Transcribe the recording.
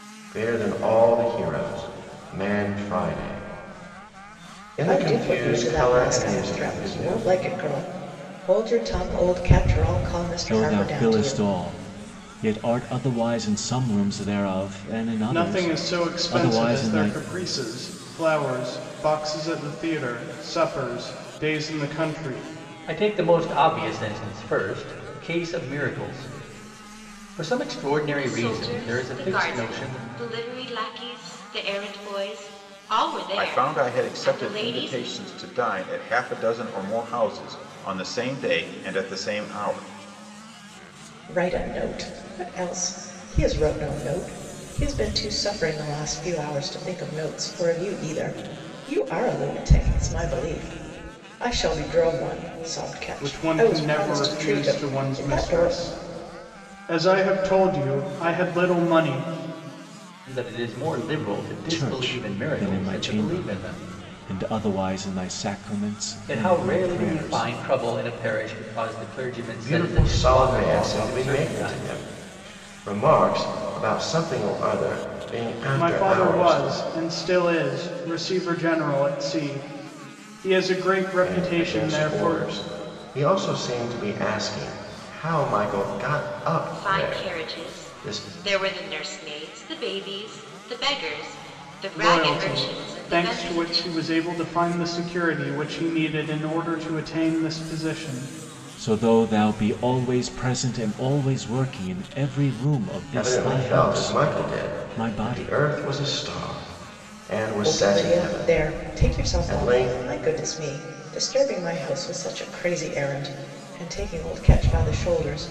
Fairer than all the heroes, Man Friday. In the confused color and music, you won't like it, girl. Hold your tongue, old capture, I'll call Mr. Harper down fillest to you. All, yet art otherwise in some rooms thereof, and in others. Nothing is so expensive as their caprices, flowers, boxes at the theater, suppers, days in the country. I take the most obvious instance first, the case of miracles. For some extraordinary reason, there is a fixed notion. The literary lackeys, the errant boys, all were there. I found I had accepted invitations to dine at half a dozen or more houses on the same day and at the same hour. Write a note. What else? He has wrote no note. He has been too suffering the last few hours to think of notes, or of you either. You are a lunatic, it's my belief. I shall be drove one, sobbed Ketch. Which one can never refuse to one's mistress. As I have told you, I had little money. That it is more liberal to disbelieve in miracles than to believe in them. And otherwise in thy sacraments. Yet how rarely do you find trouble in a parish because the clergyman says that solemn mass is to be made to him. Remarks about something or other being after My father was, and still is, Receiver General at sea. He has a great reputation therefore. He also seemed to be asking how Michael got up there. 5 carriages. There were the nursemaids, the babies, the beggars, the ragged urchins, thanks to which he was able to find the security which he needed in order to attain this position. So though thou be always present and always working in every room of this thy house, as Michael did, my body, the earth was a star, and was set in heaven. There, take yourself off. My goodness me, disturbing my house with such a crazy errand, and taking old Ketch by the shoulders.